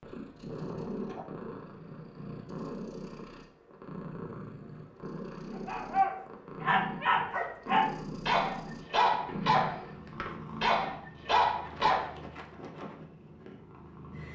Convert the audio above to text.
(no speech)